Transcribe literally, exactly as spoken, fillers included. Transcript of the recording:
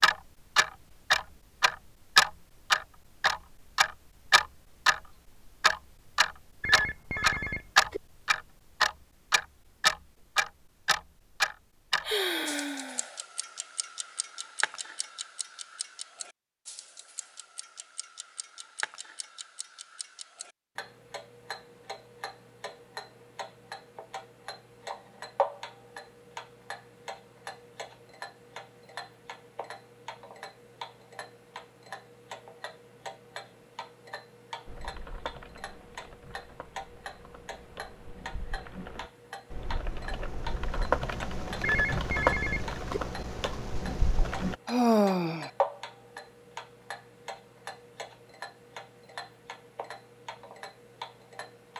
(no speech)